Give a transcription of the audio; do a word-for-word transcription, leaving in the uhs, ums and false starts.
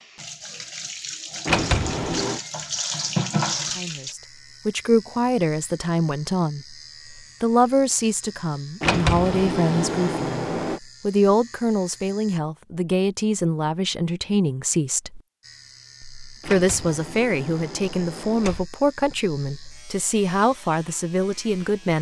Pinehurst, which grew quieter as the time went on. The lovers ceased to come, and holiday friends grew fewer. With the old colonel's failing health, the gaieties and lavish entertaining ceased. For this was a fairy who had taken the form of a poor countrywoman to see how far the civility and good manners